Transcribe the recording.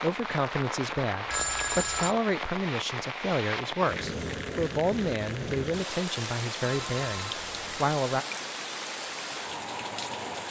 Overconfidence is bad, but to tolerate premonitions of failure is worse. For a bald man may win attention by his very bearing, while